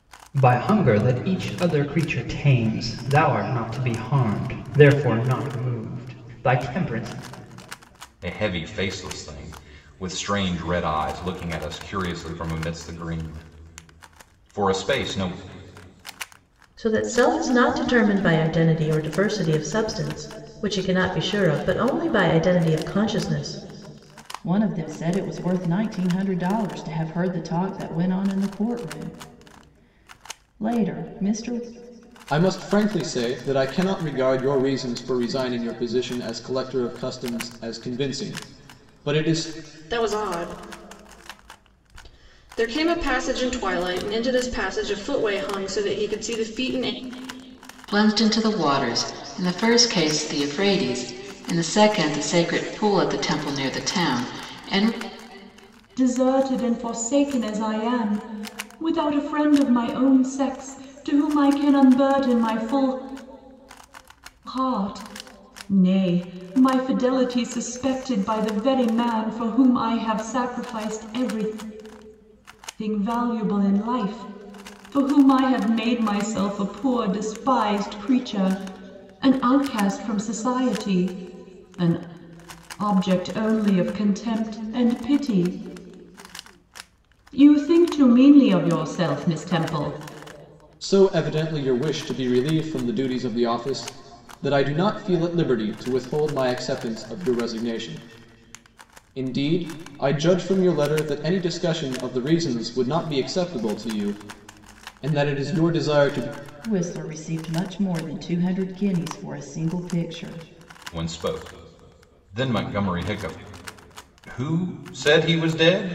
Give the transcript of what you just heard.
By hunger that each other creature tames, thou art not to be harmed, therefore not moved. Thy temperance... A heavy, faceless thing, with strange red eyes looking at us curiously from amidst the green. For a space, no... So that self is not determined by identity or diversity of substance, which it cannot be sure of, but only by identity of consciousness. One of them said it was worth $1,900 to have heard the talk that went on in the courtroom. Later, Mr. I must frankly say that I cannot regard your reasons for resigning your position as collector of customs as convincing, but it is... That was odd. There came a passage in twilight, and into this passage a footway hung so that he could see the feet and... Plunged into the waters, in the first case the Euphrates, in the second the sacred pool at the temple near the town, and... Deserted and forsaken as I am, without a friend of my own sex, to whom I can unburden my full heart. Nay, my fidelity suspected by the very man for whom I have sacrificed everything valuable in life, for whom I have made myself a poor, despised creature, an outcast from society, an object only of contempt and pity. You think too meanly of yourself, Miss Temple. So evidently your wish to be relieved from the duties of the office, that I do not feel at liberty to withhold my acceptance of your resignation. Indeed, I judge from your letter that any discussion of the reasons would not be acceptable to you, and that it is your desire to... Whistler received much more than 200 guineas for a single picture. One spoke. Then Montgomery hiccuped. Who said he was dead?